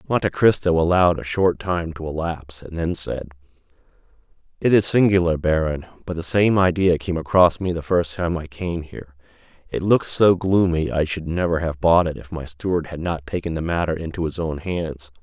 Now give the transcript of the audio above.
Monte Cristo allowed a short time to elapse, and then said, "It is singular, Baron, but the same idea came across me the first time I came here. It looks so gloomy I should never have bought it if my steward had not taken the matter into his own hands.